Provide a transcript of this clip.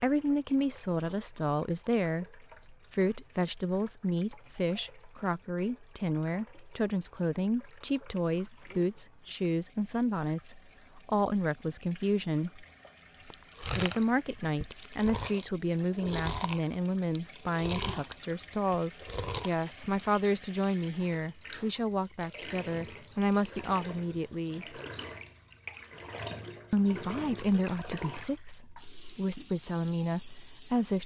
Everything that can be sold at a stall is there: fruit, vegetables, meat, fish, crockery, tinware, children's clothing, cheap toys, boots, shoes, and sunbonnets, all in reckless confusion. It is a market night, and the streets will be a moving mass of men and women buying at the hucksters' stalls. Yes, my father is to join me here. We shall walk back together, and I must be off immediately. Only 5, and there ought to be 6, whispered Salemina, as if